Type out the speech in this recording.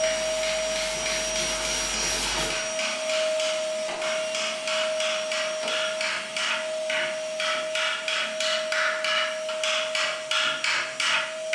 (no speech)